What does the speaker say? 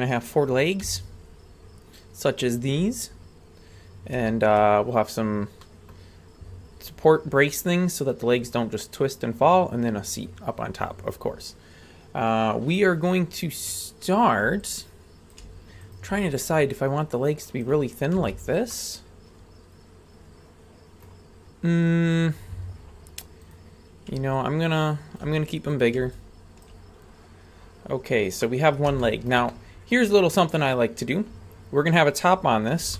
I have 4 legs, such as these, and we'll have some support brace things so that the legs don't just twist and fall, and then a seat up on top, of course. We are going to start trying to decide if I want the legs to be really thin like this. You know, I'm gonna keep them bigger. Okay, so we have 1 leg. Now, here's a little something I like to do. We're gonna have a top on this,